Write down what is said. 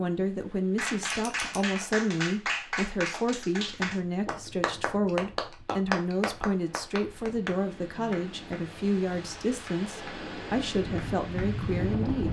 wonder that when Missy stopped almost suddenly, with her forefeet and her neck stretched forward, and her nose pointed straight for the door of the cottage at a few yards' distance, I should have felt very queer indeed.